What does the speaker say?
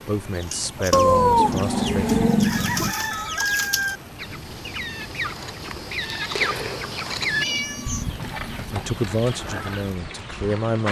Both men sped along as fast as they could. I took advantage of the moment to clear my mind.